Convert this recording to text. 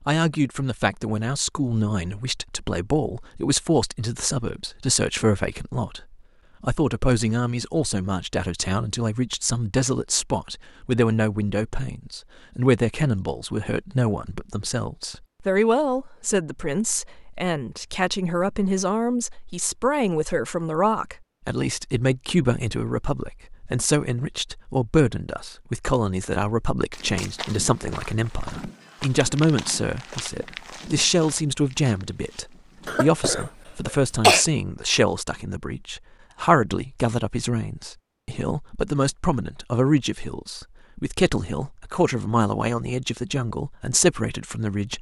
I argued from the fact that when our School 9 wished to play ball, it was forced into the suburbs to search for a vacant lot. I thought opposing armies also marched out of town until they reached some desolate spot where there were no window panes, and where their cannonballs would hurt no one but themselves. "Very well," said the prince, and, catching her up in his arms, he sprang with her from the rock. At least it made Cuba into a republic, and so enriched or burdened us with colonies that our republic changed into something like an empire. "In just a moment, sir," he said. "This shell seems to have jammed a bit." The officer, for the first time seeing the shell stuck in the breech, hurriedly gathered up his reins. A hill, but the most prominent of a ridge of hills, with Kettle Hill a 1/4 of a mile away on the edge of the jungle, and separated from the ridge